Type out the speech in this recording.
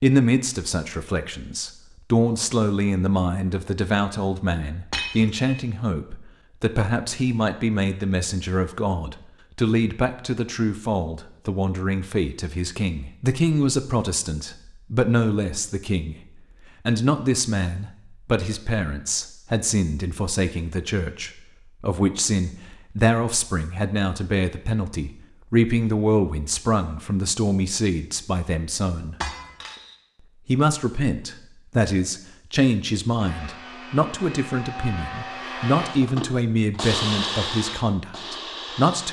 In the midst of such reflections, dawned slowly in the mind of the devout old man the enchanting hope that perhaps he might be made the messenger of God, to lead back to the true fold the wandering feet of his king. The king was a Protestant, but no less the king. And not this man, but his parents, had sinned in forsaking the church, of which sin their offspring had now to bear the penalty, reaping the whirlwind sprung from the stormy seeds by them sown. He must repent, that is, change his mind, not to a different opinion, not even to a mere betterment of his conduct, not